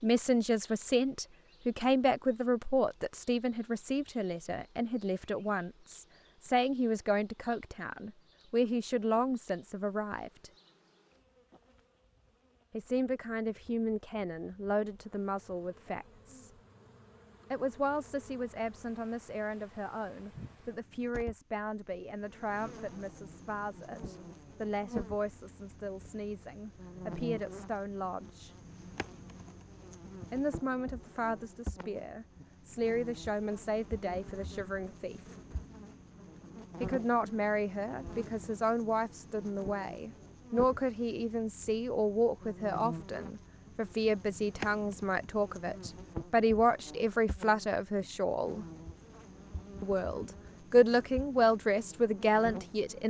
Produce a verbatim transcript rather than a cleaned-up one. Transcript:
Messengers were sent, who came back with the report that Stephen had received her letter and had left at once, saying he was going to Coketown, where he should long since have arrived. He seemed a kind of human cannon loaded to the muzzle with facts. It was while Sissy was absent on this errand of her own that the furious Boundby and the triumphant Missus Sparsit, the latter voiceless and still sneezing, appeared at Stone Lodge. In this moment of the father's despair, Sleary the showman saved the day for the shivering thief. He could not marry her because his own wife stood in the way, nor could he even see or walk with her often, for fear busy tongues might talk of it, but he watched every flutter of her shawl. World, good-looking, well-dressed, with a gallant yet